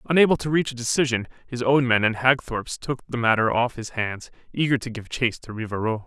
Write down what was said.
Unable to reach a decision, his own men and Hagthorpe's took the matter off his hands, eager to give chase to Rivarol.